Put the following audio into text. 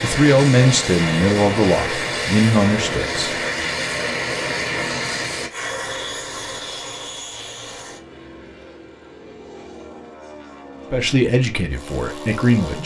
The 3 old men stood in the middle of the lot, leaning on their sticks. Especially educated for it at Greenwood.